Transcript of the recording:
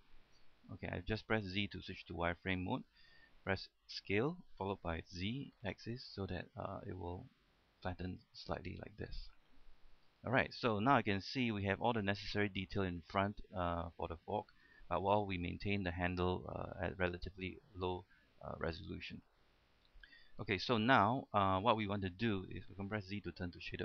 Okay, I've just pressed Z to switch to wireframe mode. Press scale followed by Z axis so that it will flatten slightly like this. Alright, so now I can see we have all the necessary detail in front for the fork, but while we maintain the handle at relatively low resolution. Okay, so now what we want to do is we can press Z to turn to shader